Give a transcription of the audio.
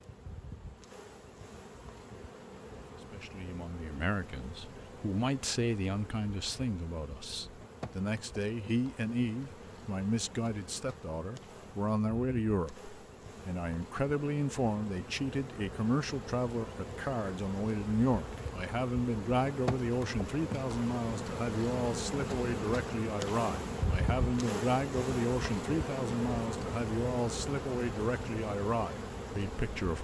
Especially among the Americans, who might say the unkindest things about us. The next day, he and Eve, my misguided stepdaughter, were on their way to Europe, and I am credibly informed they cheated a commercial traveler at cards on the way to New York. I haven't been dragged over the ocean 3,000 miles to have you all slip away directly I arrive. I haven't been dragged over the ocean 3,000 miles to have you all slip away directly I arrive. A picture of